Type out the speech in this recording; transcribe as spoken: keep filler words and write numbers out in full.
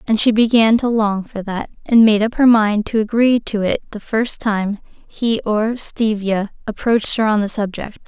and she began to long for that, and made up her mind to agree to it the first time he or Stevia approached her on the subject.